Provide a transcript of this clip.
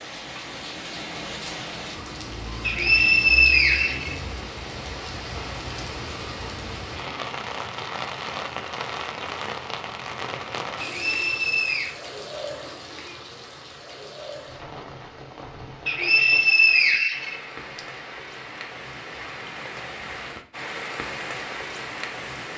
(no speech)